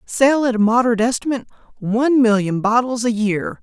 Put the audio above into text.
Sell at a moderate estimate 1 million bottles a year.